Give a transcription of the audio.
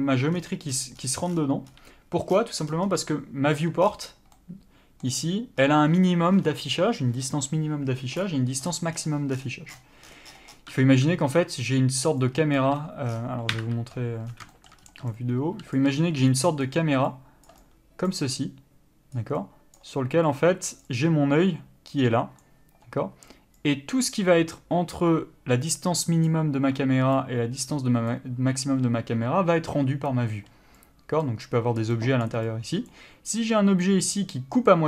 ma géométrie qui se rentre dedans. Pourquoi? Tout simplement parce que ma viewport, ici, elle a un minimum d'affichage, une distance minimum d'affichage et une distance maximum d'affichage. Il faut imaginer qu'en fait, j'ai une sorte de caméra, alors je vais vous montrer en vue de haut, il faut imaginer que j'ai une sorte de caméra, comme ceci, d'accord, sur lequel en fait, j'ai mon œil qui est là, d'accord, et tout ce qui va être entre la distance minimum de ma caméra et la distance maximum de ma caméra va être rendu par ma vue. Donc je peux avoir des objets à l'intérieur ici. Si j'ai un objet ici qui coupe à moitié,